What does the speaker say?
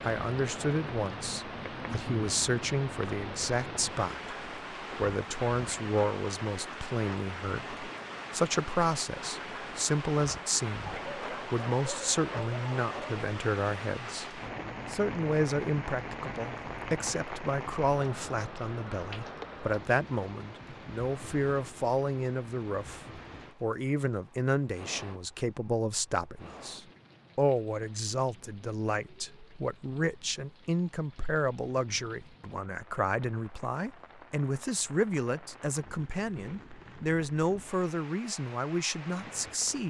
I understood at once that he was searching for the exact spot where the torrent's roar was most plainly heard. Such a process, simple as it seemed, would most certainly not have entered our heads. Certain ways are impracticable, except by crawling flat on the belly. But at that moment, no fear of falling in of the roof, or even of inundation, was capable of stopping us. Oh, what exalted delight! What rich and incomparable luxury! One cried in reply. And with this rivulet as a companion, there is no further reason why we should not succeed.